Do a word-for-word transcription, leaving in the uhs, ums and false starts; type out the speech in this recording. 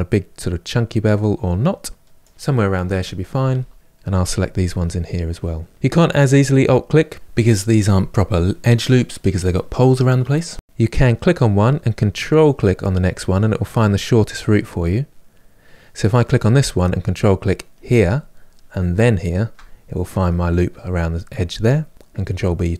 a big sort of chunky bevel or not. Somewhere around there should be fine. And I'll select these ones in here as well. You can't as easily alt click because these aren't proper edge loops because they've got poles around the place. You can click on one and control click on the next one and it will find the shortest route for you. So if I click on this one and control click here and then here, it will find my loop around the edge there, and control B